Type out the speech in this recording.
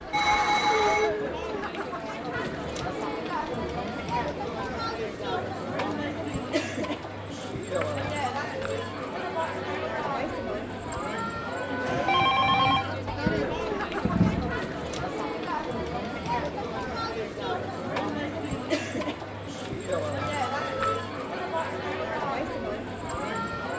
(no speech)